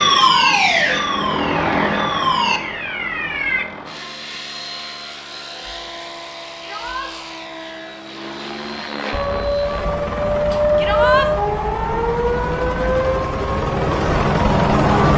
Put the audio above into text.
(no speech)